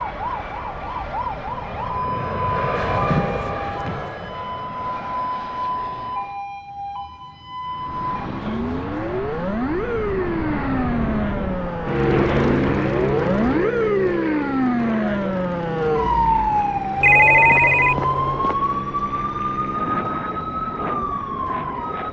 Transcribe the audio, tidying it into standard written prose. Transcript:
(no speech)